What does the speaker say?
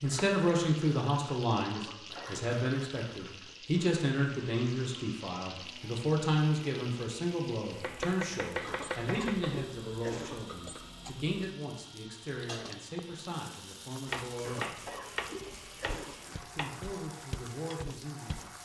Instead of rushing through the hostile lines, as had been expected, he just entered the dangerous defile, and before time was given for a single blow, turned short, and leaving the heads of a row of children, he gained at once the exterior and safer side of the former door, to reward his